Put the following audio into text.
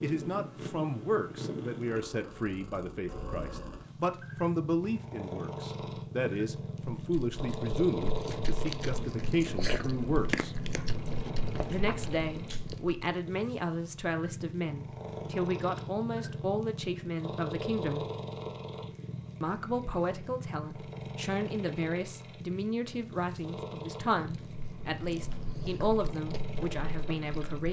It is not from works that we are set free by the faith of Christ, but from the belief in works, that is, from foolishly presuming to seek justification through works. The next day we added many others to our list of men, till we got almost all the chief men of the kingdom. Remarkable poetical talent shown in the various diminutive writings of this time, at least in all of them which I have been able to read.